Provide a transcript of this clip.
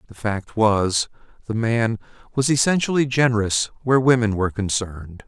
The fact was, the man was essentially generous where women were concerned.